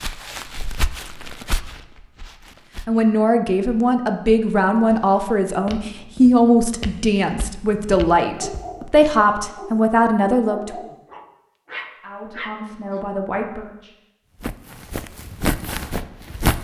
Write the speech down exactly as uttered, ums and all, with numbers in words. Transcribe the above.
And when Nora gave him one, a big round one all for his own, he almost danced with delight. They hopped, and without another look, out on the snow by the white birch.